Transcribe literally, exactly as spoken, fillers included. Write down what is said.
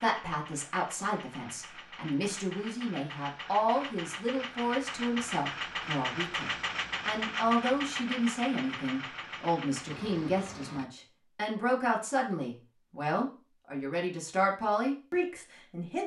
That path is outside the fence, and Mister Woozy may have all his little forest to himself for all we care. And although she didn't say anything, old Mister King guessed as much, and broke out suddenly. Well, are you ready to start, Polly? Freaks and hit